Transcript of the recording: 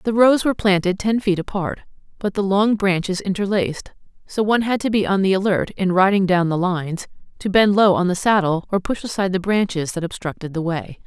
The rows were planted 10 feet apart, but the long branches interlaced, so one had to be on the alert in riding down the lines to bend low on the saddle or push aside the branches that obstructed the way.